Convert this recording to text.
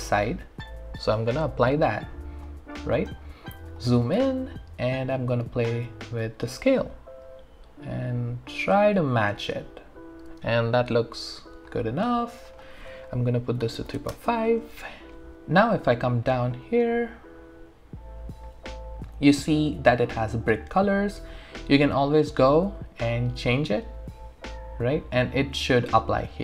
side. So I'm gonna apply that, right? Zoom in, and I'm gonna play with the scale and try to match it. And that looks good enough. I'm gonna put this to 3.5. Now if I come down here, you see that it has brick colors. You can always go and change it, right? And it should apply here.